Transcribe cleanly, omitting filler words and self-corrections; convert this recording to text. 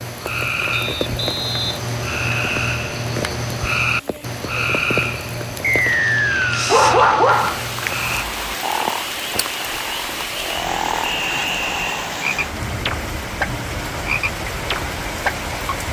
(no speech)